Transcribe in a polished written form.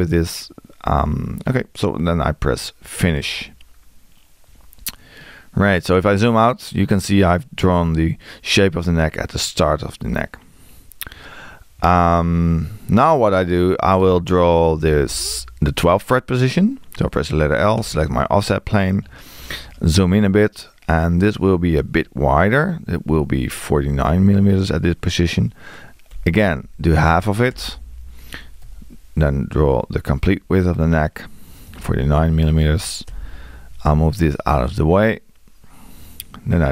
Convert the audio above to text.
with this. Okay, so then I press finish. Right, so if I zoom out, you can see I've drawn the shape of the neck at the start of the neck. Now what I do, I will draw the 12th fret position. So I press the letter L, select my offset plane, zoom in a bit, and this will be a bit wider. It will be 49 millimeters at this position. Again, do half of it, then draw the complete width of the neck, 49 millimeters. I'll move this out of the way. Then I